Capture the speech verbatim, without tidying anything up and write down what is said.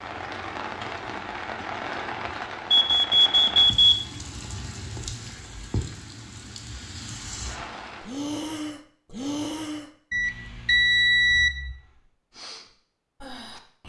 (no speech)